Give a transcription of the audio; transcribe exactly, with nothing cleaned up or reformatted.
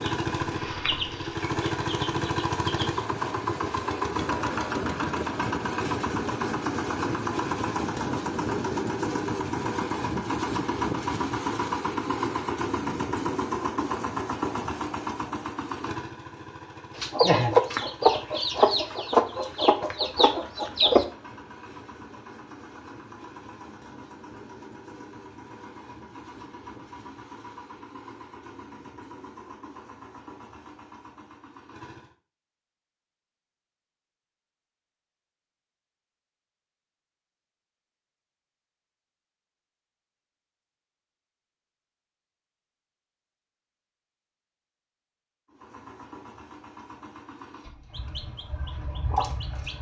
(no speech)